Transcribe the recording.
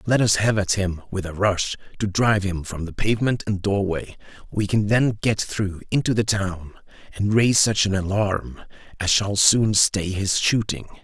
Let us have at him with a rush to drive him from the pavement and doorway. We can then get through into the town and raise such an alarm as shall soon stay his shooting.